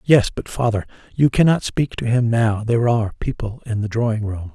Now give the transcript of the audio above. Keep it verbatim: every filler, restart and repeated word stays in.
Yes, but, Father, you cannot speak to him now. There are people in the drawing-room.